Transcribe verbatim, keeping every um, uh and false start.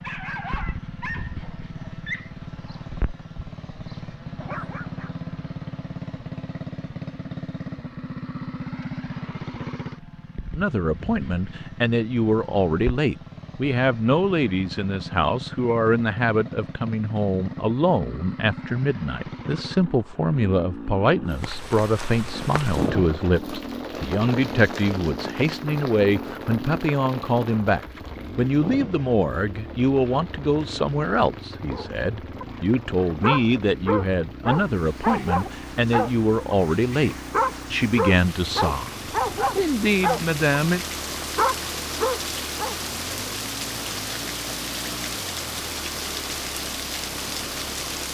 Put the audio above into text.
Another appointment, and that you were already late. We have no ladies in this house who are in the habit of coming home alone after midnight. This simple formula of politeness brought a faint smile to his lips. The young detective was hastening away when Papillon called him back. "When you leave the morgue, you will want to go somewhere else," he said. "You told me that you had another appointment and that you were already late." She began to sob. "Indeed, madame, it